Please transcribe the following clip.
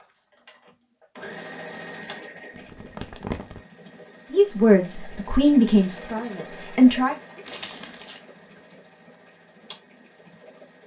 These words, the queen became scarlet and tried